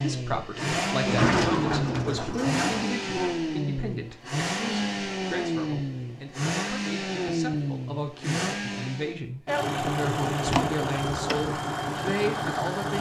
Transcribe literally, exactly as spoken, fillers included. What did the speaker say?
His property, like that of Thomas, was purely individual, independent, transferable, and perfectly susceptible of accumulation and invasion. From their homes, from their lands sold, they and all that they